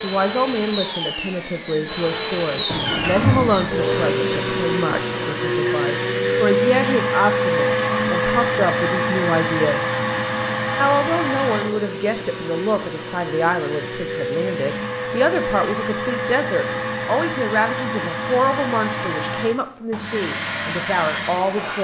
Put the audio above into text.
The wise old man listened attentively to her story. Let him alone for the present, and pray much, was his advice, for as yet he was obstinate and puffed up with these new ideas. Now, although no one would have guessed it from the look at the side of the island where the kids had landed, the other part was a complete desert, owing to the ravages of a horrible monster which came up from the sea and devoured all the